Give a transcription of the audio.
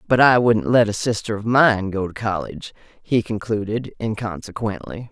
But I wouldn't let a sister of mine go to college, he concluded inconsequently.